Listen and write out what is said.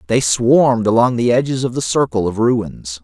They swarmed along the edges of the circle of ruins.